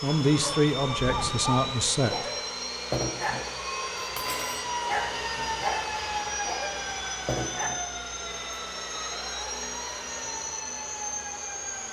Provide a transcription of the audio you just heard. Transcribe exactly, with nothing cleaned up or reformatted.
On these three objects this art was set.